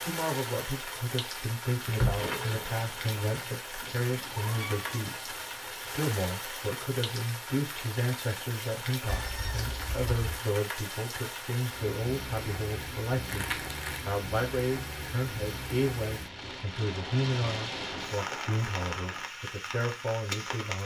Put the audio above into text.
Too marveled what people could have been thinking about in the past can write such curious things as these. Still more, what could have induced his ancestors at Hintock and other village people to exchange their old happy holes for license. Loud vibrated, turned head, gave way, and through the human arm walked June Holiday, with the sheriff falling equally behind.